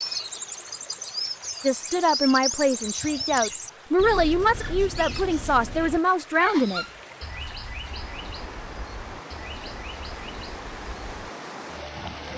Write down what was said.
Just stood up in my place and shrieked out, "Marilla, you mustn't use that pudding sauce. There was a mouse drowned in it."